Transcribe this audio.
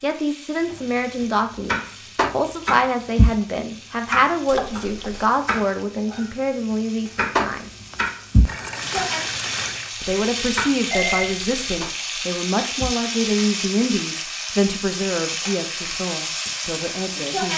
Yet these hidden Samaritan documents, falsified as they had been, have had a work to do for God's word within comparatively recent times. They would have perceived that by resisting, they were much more likely to lose the Indies than to preserve Díaz de Soto, Silva answered.